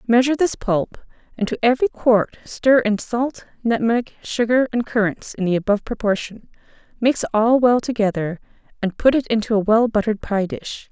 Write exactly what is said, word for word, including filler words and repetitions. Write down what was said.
Measure this pulp, and to every quart stir in salt, nutmeg, sugar, and currants in the above proportion. Mix all well together, and put it into a well-buttered pie dish.